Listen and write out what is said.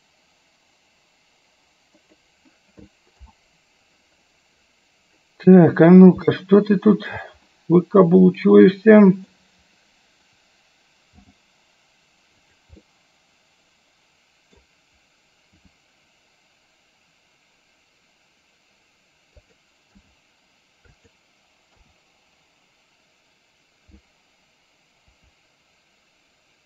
Так, а ну-ка, что ты тут выкаблучиваешься?